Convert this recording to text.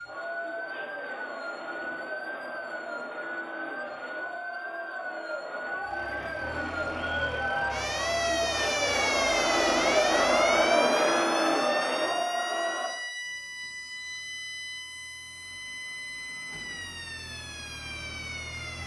(no speech)